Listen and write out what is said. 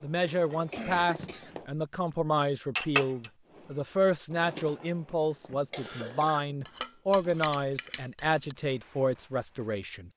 The measure once passed and the compromise repealed, the first natural impulse was to combine, organize, and agitate for its restoration.